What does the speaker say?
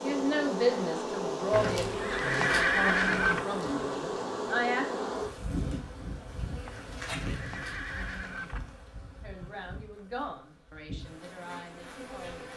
You have no business to draw the attention from you. Oh, yeah? Turned round, you were gone. Lit her eye, and they took all